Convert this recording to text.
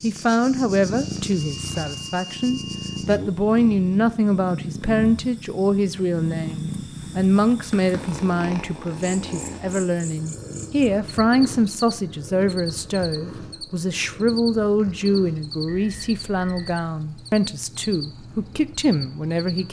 He found, however, to his satisfaction, that the boy knew nothing about his parentage or his real name, and Monks made up his mind to prevent his ever learning. Here, frying some sausages over a stove, was a shriveled old Jew in a greasy flannel gown, apprentice too, who kicked him whenever he